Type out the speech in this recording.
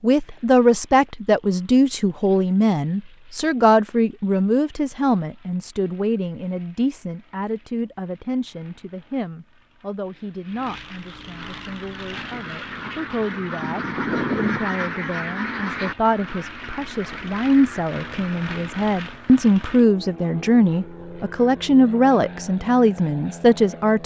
With the respect that was due to holy men, Sir Godfrey removed his helmet and stood waiting in a decent attitude of attention to the hymn, although he did not understand a single word of it. "Who told you that?" inquired the Baron, as the thought of his precious wine cellar came into his head. Fencing proves of their journey, a collection of relics and talismans, such as are